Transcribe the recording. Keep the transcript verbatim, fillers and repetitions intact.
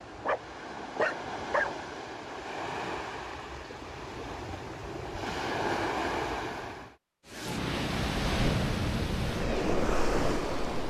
(no speech)